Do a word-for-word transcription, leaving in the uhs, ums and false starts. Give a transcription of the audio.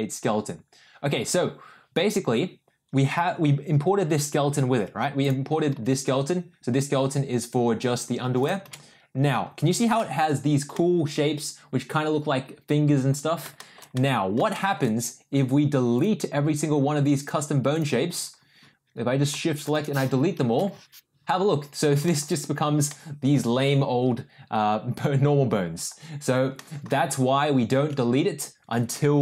its skeleton. Okay, so basically we have we imported this skeleton with it, right? We imported this skeleton. So this skeleton is for just the underwear. Now, can you see how it has these cool shapes which kind of look like fingers and stuff? Now, what happens if we delete every single one of these custom bone shapes? If I just shift select and I delete them all, have a look. So this just becomes these lame old uh, normal bones. So that's why we don't delete it until